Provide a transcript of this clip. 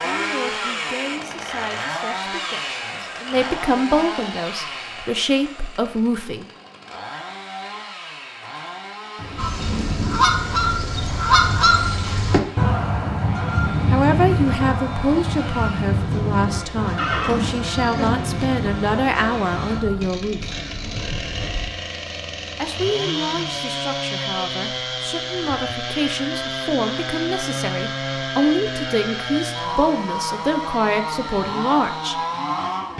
regain society's projections, and they become bow windows, the shape of roofing. However, you have imposed upon her for the last time, for she shall not spend another hour under your roof. As we enlarge the structure, however, certain modifications of form become necessary, owing to the increased boldness of the required supporting arch.